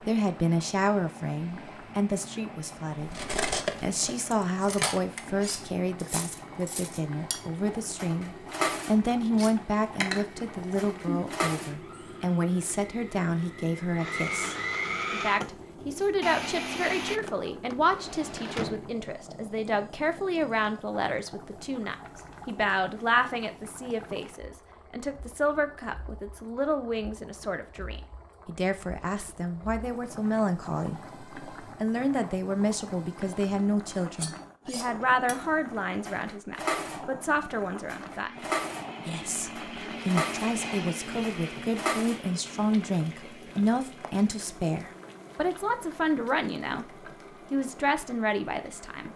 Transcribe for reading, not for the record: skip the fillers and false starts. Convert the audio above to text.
There had been a shower of rain, and the street was flooded. As she saw how the boy first carried the basket with the dinner over the stream, and then he went back and lifted the little girl over, and when he set her down, he gave her a kiss. In fact, he sorted out chips very cheerfully and watched his teachers with interest as they dug carefully around the letters with the 2 knives. He bowed, laughing at the sea of faces, and took the silver cup with its little wings in a sort of dream. He therefore asked them why they were so melancholy, and learned that they were miserable because they had no children. He had rather hard lines around his mouth, but softer ones around his eyes. Yes, in a trice it was covered with good food and strong drink, enough and to spare. But it's lots of fun to run, you know. He was dressed and ready by this time,